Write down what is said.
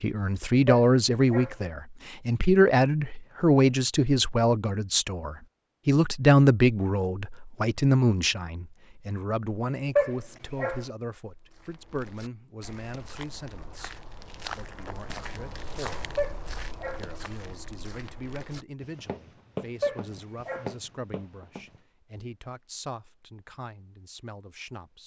He earned $3 every week there, and Peter added her wages to his well-guarded store. He looked down the big road, white in the moonshine, and rubbed one ankle with the toe of his other foot. Fritz Bergmann was a man of 3 sentiments, or to be more accurate, 4. A pair of heels deserving to be reckoned individually. His face was as rough as a scrubbing brush, and he talked soft and kind and smelled of schnapps.